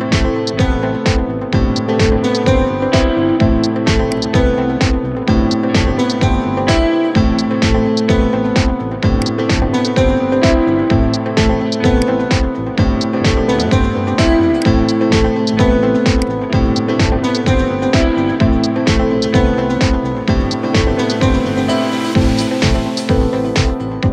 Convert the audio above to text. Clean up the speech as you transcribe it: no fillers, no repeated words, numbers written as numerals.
(no speech)